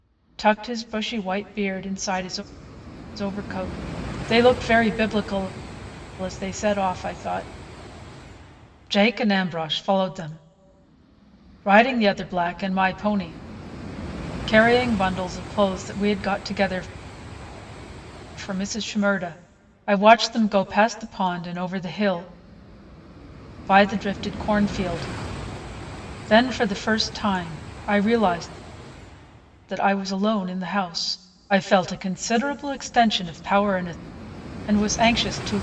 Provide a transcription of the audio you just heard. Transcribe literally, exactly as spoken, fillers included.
tucked his bushy white beard inside his overcoat. They looked very biblical as they set off, I thought. Jake and Ambrosch followed them, riding the other black and my pony, carrying bundles of clothes that we had got together for Missus Shimerda. I watched them go past the pond and over the hill, by the drifted cornfield. Then, for the first time, I realized that I was alone in the house. I felt a considerable extension of power in it, and was anxious to